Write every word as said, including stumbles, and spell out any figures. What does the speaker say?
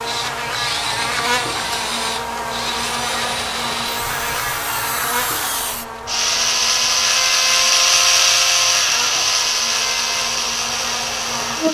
(no speech)